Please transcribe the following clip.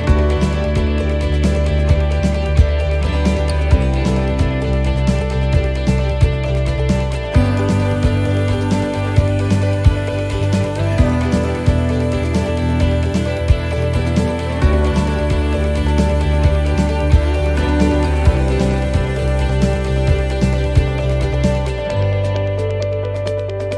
(no speech)